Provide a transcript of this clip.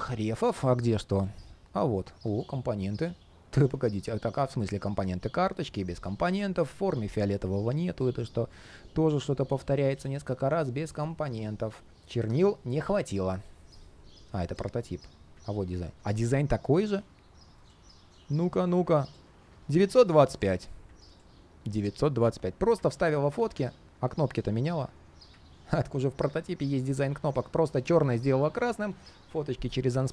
Хрефов, а где что? А вот, компоненты. Погодите, в смысле компоненты карточки, без компонентов, в форме фиолетового нету, это что? Тоже что-то повторяется несколько раз без компонентов. Чернил не хватило. А, это прототип. А вот дизайн. А дизайн такой же? Ну-ка, ну-ка. 925. 925. Просто вставила фотки, а кнопки-то меняла. Уже в прототипе есть дизайн кнопок. Просто черное сделала красным. Фоточки через